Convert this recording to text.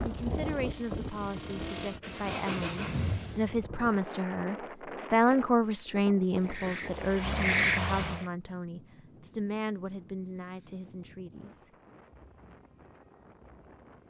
In consideration of the policy suggested by Emily, and of his promise to her, Valancourt restrained the impulse that urged him to the house of Montoni, to demand what had been denied to his entreaties.